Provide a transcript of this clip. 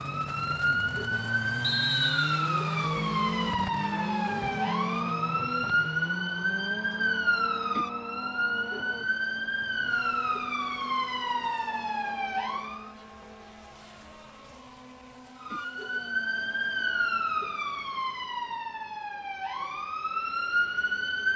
(no speech)